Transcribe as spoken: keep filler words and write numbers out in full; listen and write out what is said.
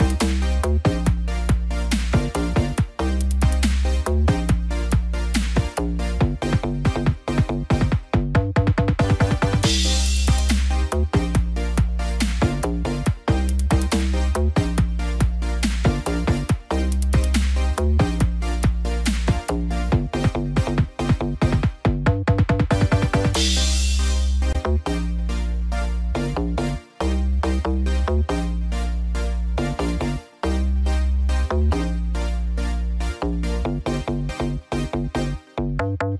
(no speech)